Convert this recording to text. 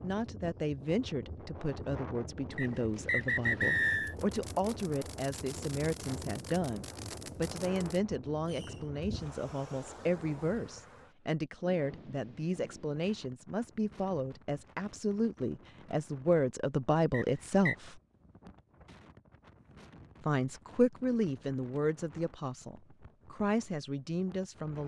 not that they ventured to put other words between those of the Bible, or to alter it as the Samaritans had done, but they invented long explanations of almost every verse, and declared that these explanations must be followed as absolutely as the words of the Bible itself. Finds quick relief in the words of the apostle. Christ has redeemed us from the